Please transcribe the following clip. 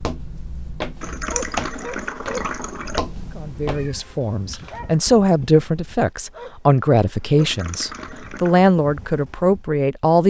On various forms, and so have different effects on gratifications. The landlord could appropriate all